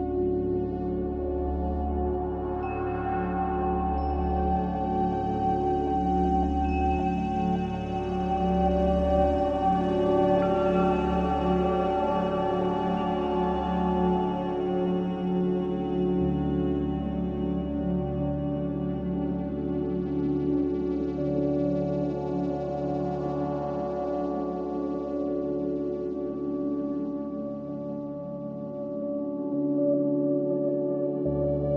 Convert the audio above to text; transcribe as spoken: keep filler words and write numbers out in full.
(no speech)